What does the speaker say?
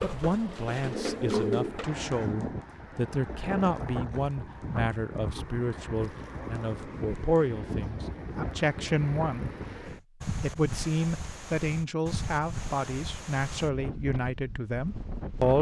But one glance is enough to show that there cannot be one matter of spiritual and of corporeal things. Objection 1. It would seem that angels have bodies naturally united to them. All